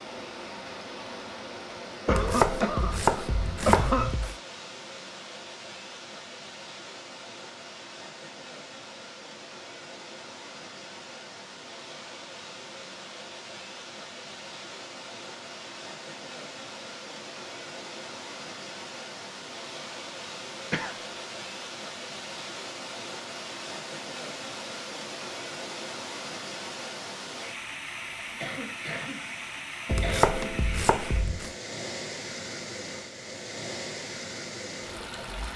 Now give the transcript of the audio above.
(no speech)